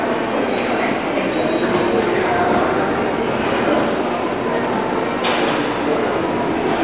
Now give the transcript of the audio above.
(no speech)